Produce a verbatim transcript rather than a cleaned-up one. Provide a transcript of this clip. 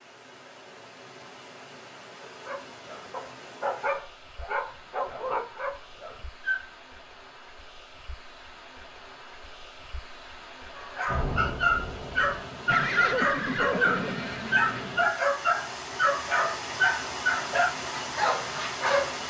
(no speech)